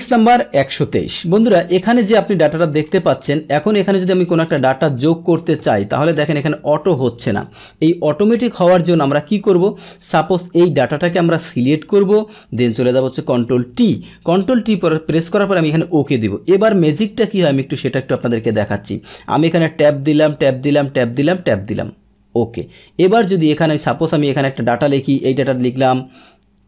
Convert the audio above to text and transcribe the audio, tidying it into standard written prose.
number 123 বন্ধুরা এখানে যে আপনি ডাটাটা দেখতে পাচ্ছেন এখন এখানে যদি আমি কোনো একটা ডাটা যোগ করতে চাই তাহলে দেখেন এখানে অটো হচ্ছে না এই অটোমেটিক হওয়ার জন্য আমরা কি করব সাপোজ এই ডাটাটাকে আমরা সিলেক্ট করব দেন চলে যাব হচ্ছে কন্ট্রোল টি প্রেস করার পর আমি এখানে ওকে দেব এবার ম্যাজিকটা কি হয় আমি সেটা একটু আপনাদেরকে দেখাচ্ছি আমি এখানে ট্যাব দিলাম ওকে এবার যদি এখানে সাপোজ আমি এখানে একটা ডাটা লিখি এই ডাটা লিখলাম